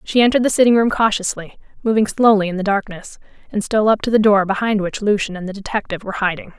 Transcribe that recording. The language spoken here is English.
She entered the sitting room cautiously, moving slowly in the darkness, and stole up to the door behind which Lucian and the detective were hiding.